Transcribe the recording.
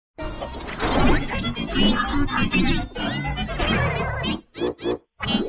(no speech)